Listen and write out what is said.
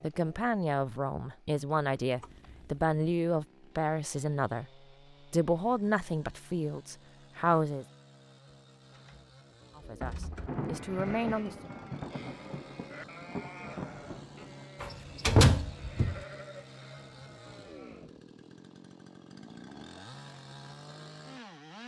The Campagna of Rome is one idea, the banlieue of Paris is another. They will hold nothing but fields, houses. Offers us is to remain on the